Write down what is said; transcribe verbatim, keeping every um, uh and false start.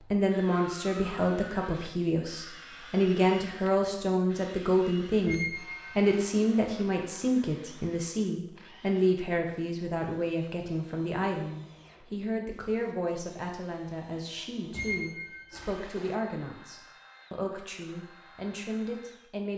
And then the monster beheld the cup of Helios, and he began to hurl stones at the golden thing, and it seemed that he might sink it in the sea, and leave Heracles without a way of getting from the island. He heard the clear voice of Atalanta as she, too, spoke to the Argonauts. Oak tree, and trimmed it, and made